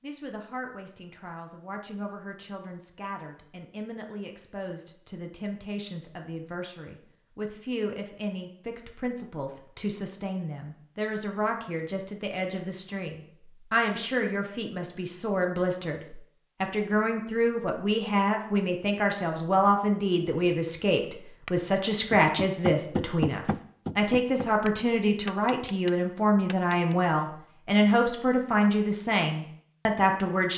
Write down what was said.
These were the heart-wasting trials of watching over her children scattered and imminently exposed to the temptations of the adversary, with few, if any, fixed principles to sustain them. There is a rock here just at the edge of the stream. I am sure your feet must be sore and blistered. After going through what we have, we may think ourselves well off indeed that we have escaped with such a scratch as this between us. I take this opportunity to write to you and inform you that I am well, and in hopes for to find you the same. A month afterwards